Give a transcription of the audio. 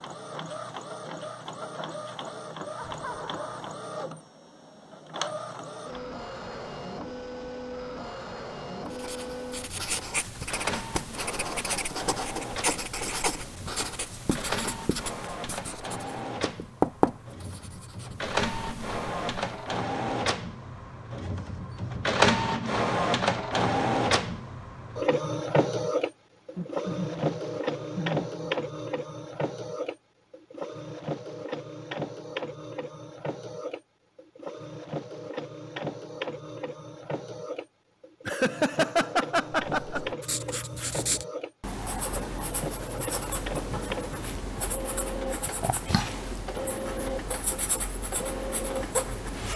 (no speech)